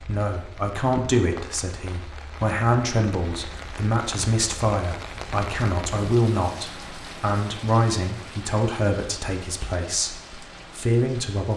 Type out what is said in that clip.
"No, I can't do it," said he. "My hand trembles, the match has missed fire. I cannot, I will not." And, rising, he told Herbert to take his place. Fearing to rub off